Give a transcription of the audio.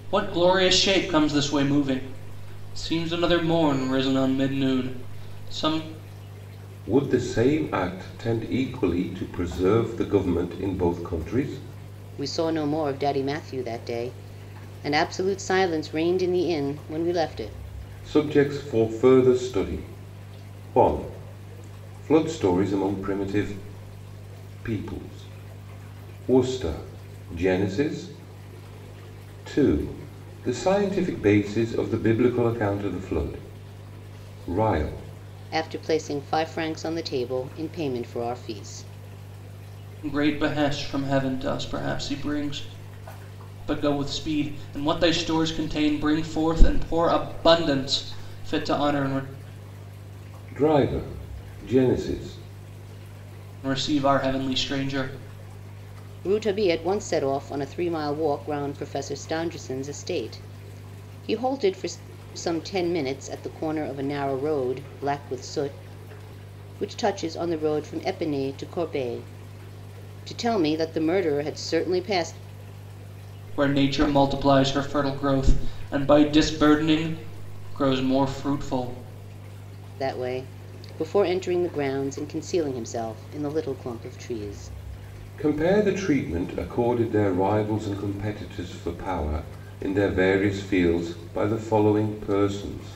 What glorious shape comes this way moving? Seems another morn risen on mid-noon. Would the same act tend equally to preserve the government in both countries? We saw no more of Daddy Matthew that day, and absolute silence reigned in the inn when we left it. Subjects for further study. 1. Flood stories among primitive peoples. Worcester, Genesis. 2. The scientific basis of the biblical account of the flood. Ryle. After placing 5 francs on the table in payment for our fees. Great behest from heaven to us perhaps he brings. But go with speed, and what thy stores contain bring forth and pour abundance, fit to honor and Driver, Genesis. Receive our heavenly stranger. Rouletabille at once set off on a 3-mile walk round Professor Stangerson's estate. He halted for some 10 minutes at the corner of a narrow road, black with soot, which touches on the road from Epinay to Corbeil, to tell me that the murderer had certainly passed where nature multiplies her fertile growth, and by disburdening grows more fruitful. That way, before entering the grounds and concealing himself in the little clump of trees. Compare the treatment accorded their rivals and competitors for power in their various fields by the following persons.